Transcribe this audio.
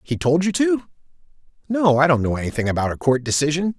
He told you to? No, I don't know anything about a court decision.